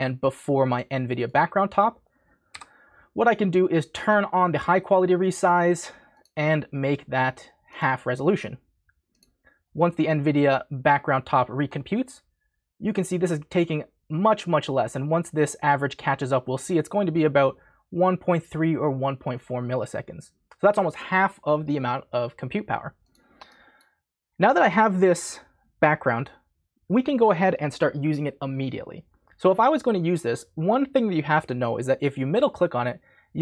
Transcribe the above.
and before my NVIDIA background top. What I can do is turn on the high quality resize and make that half resolution. Once the NVIDIA background top recomputes, you can see this is taking much less, and once this average catches up, we'll see it's going to be about 1.3 or 1.4 milliseconds. So that's almost half of the amount of compute power. Now that I have this background, we can go ahead and start using it immediately. So if I was going to use this, one thing that you have to know is that if you middle click on it,